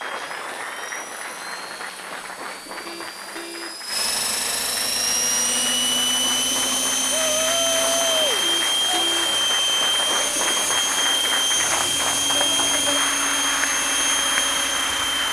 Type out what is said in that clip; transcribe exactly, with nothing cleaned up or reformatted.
(no speech)